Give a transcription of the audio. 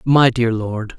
My dear Lord,